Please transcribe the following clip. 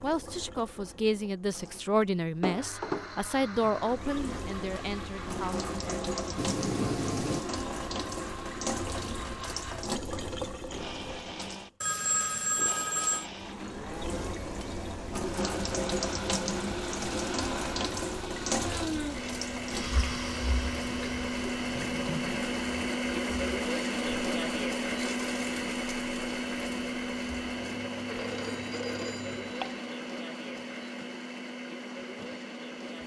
While Chichikov was gazing at this extraordinary mess, a side door opened and there entered Count.